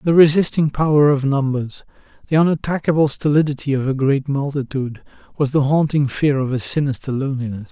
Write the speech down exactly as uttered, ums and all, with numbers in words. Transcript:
The resisting power of numbers, the unattackable stolidity of a great multitude, was the haunting fear of a sinister loneliness.